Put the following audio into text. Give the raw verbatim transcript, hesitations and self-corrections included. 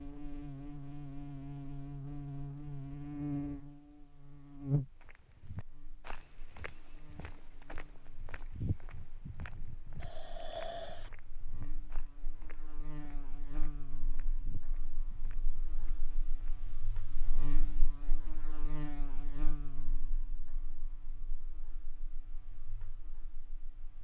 (no speech)